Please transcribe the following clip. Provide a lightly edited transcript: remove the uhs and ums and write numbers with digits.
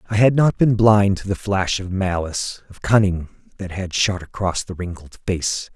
I had not been blind to the flash of malice, of cunning that had shot across the wrinkled face.